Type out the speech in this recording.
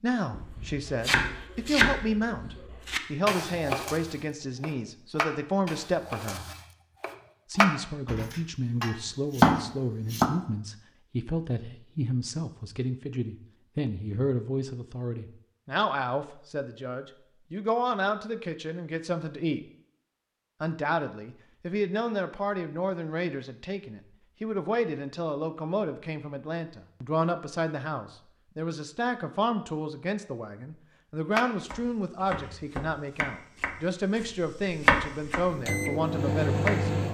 "Now," she said, "if you'll help me mount." He held his hands braced against his knees so that they formed a step for her. Seeing Spargo that each man grew slower and slower in his movements, he felt that he himself was getting fidgety. Then he heard a voice of authority. "Now, Alf," said the judge, "you go on out to the kitchen and get something to eat." Undoubtedly, if he had known that a party of northern raiders had taken it, he would have waited until a locomotive came from Atlanta, drawn up beside the house. There was a stack of farm tools against the wagon, and the ground was strewn with objects he could not make out, just a mixture of things which had been thrown there for want of a better place.